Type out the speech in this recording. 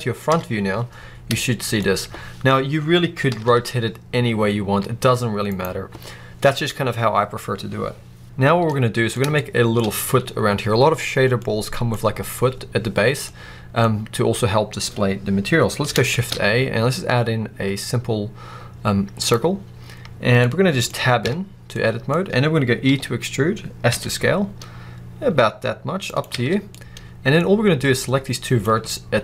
to your front view now, you should see this. Now you really could rotate it any way you want. It doesn't really matter. That's just kind of how I prefer to do it. Now what we're going to do is we're going to make a little foot around here. A lot of shader balls come with like a foot at the base to also help display the material. So let's go Shift A and let's just add in a simple circle. And we're going to just tab in to edit mode, and then we're going to go E to extrude, S to scale, about that much, up to you. And then all we're going to do is select these two verts at